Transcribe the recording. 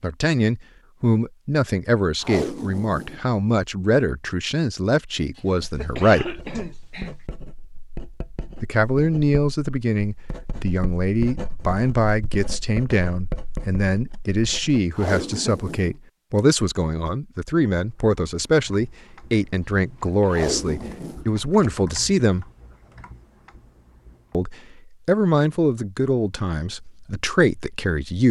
D'Artagnan, whom nothing ever escaped, remarked how much redder Truchen's left cheek was than her right. The cavalier kneels at the beginning, the young lady by and by gets tamed down, and then it is she who has to supplicate. While this was going on, the three men, Porthos especially, ate and drank gloriously. It was wonderful to see them. Ever mindful of the good old times, a trait that carries youth.